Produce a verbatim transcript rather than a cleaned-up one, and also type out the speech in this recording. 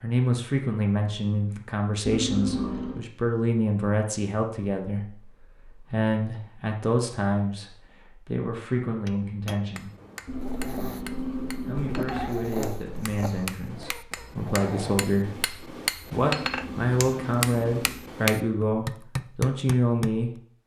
Her name was frequently mentioned in the conversations which Bertolini and Verezzi held together, and at those times they were frequently in contention. "Tell me first who it is that demands entrance," replied the soldier. "What, my old comrade," cried Ugo, "don't you know me?